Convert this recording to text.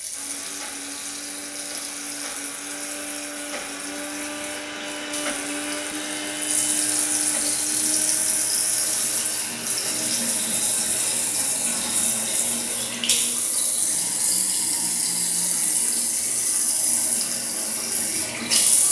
(no speech)